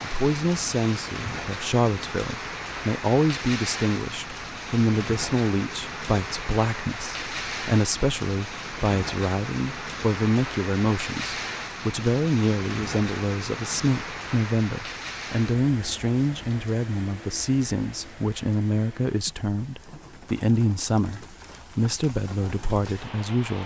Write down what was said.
poisonous Sangsu of Charlottesville may always be distinguished from the medicinal leech by its blackness, and especially by its writhing or vermicular motions, which very nearly resemble those of a snake in November, and during the strange interregnum of the seasons which in America is termed the Indian summer. Mr. Bedloe departed, as usual,